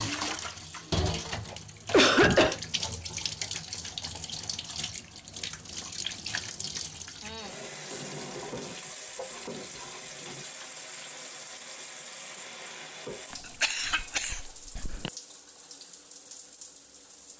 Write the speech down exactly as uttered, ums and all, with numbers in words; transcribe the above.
Mm.